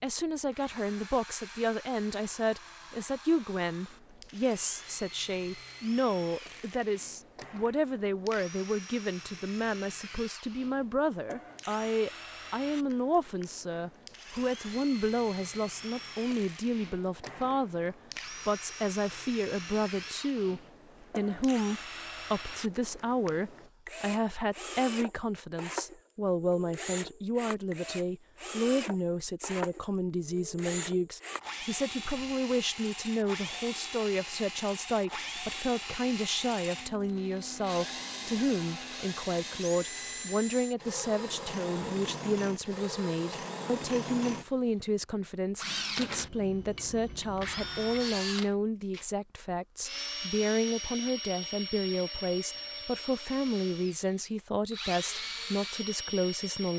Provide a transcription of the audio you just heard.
As soon as I got her in the box at the other end, I said, "Is that you, Gwen?" "Yes," said she. "No, that is, whatever they were given to the man I supposed to be my brother. I am an orphan, sir, who at one blow has lost not only a dearly beloved father, but, as I fear, a brother too, in whom, up to this hour, I have had every confidence." Well, my friend, you are at liberty. Lord knows it's not a common disease among dukes. He said he probably wished me to know the whole story of Sir Charles Dyke, but felt kinda shy of telling me yourself. "To whom?" inquired Claude, wondering at the savage tone in which the announcement was made. Without taking them fully into his confidence, he explained that Sir Charles had all along known the exact facts bearing upon her death and burial place, but for family reasons he thought it best not to disclose his knowledge.